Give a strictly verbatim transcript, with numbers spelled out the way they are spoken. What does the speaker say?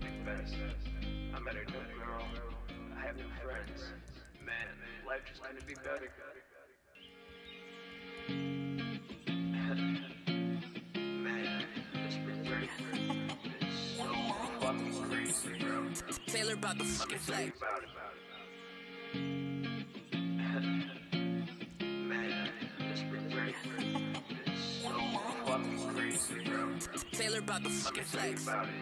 Confess, I met a new girl. I have new friends. Man, life just couldn't be better. Man, this spring break is so fucking crazy, bro. Taylor about the fucking flag. About it, about it. Man, this spring break is so fucking crazy, bro. Taylor about the fucking flag. About it.